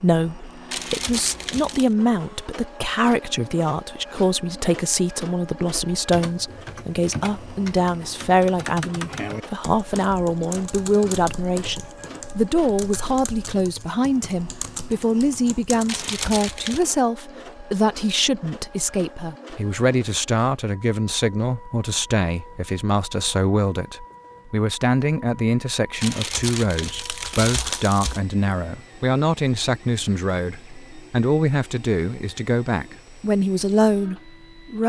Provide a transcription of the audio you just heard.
No, it was not the amount, but the character of the art which caused me to take a seat on one of the blossomy stones and gaze up and down this fairy-like avenue for half an hour or more in bewildered admiration. The door was hardly closed behind him before Lizzie began to declare to herself that he shouldn't escape her. He was ready to start at a given signal, or to stay if his master so willed it. We were standing at the intersection of two roads, both dark and narrow. We are not in Saknussemm's road, and all we have to do is to go back. When he was alone,